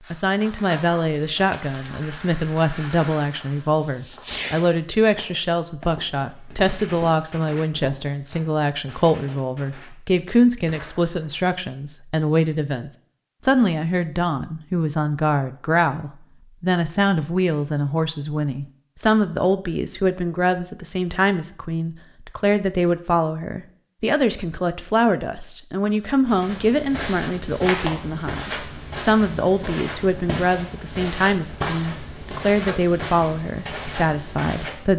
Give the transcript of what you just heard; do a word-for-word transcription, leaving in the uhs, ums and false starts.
Assigning to my valet the shotgun and the Smith and Wesson double-action revolver, I loaded two extra shells with buckshot, tested the locks on my Winchester and single-action Colt revolver, gave Coonskin explicit instructions, and awaited events. Suddenly I heard Don, who was on guard, growl, then a sound of wheels and a horse's whinny. Some of the old bees, who had been grubs at the same time as the queen, declared that they would follow her. The others can collect flower dust, and when you come home, give it in smartly to the old bees in the hive. Some of the old bees, who had been grubs at the same time as the queen, declared that they would follow her, satisfied, though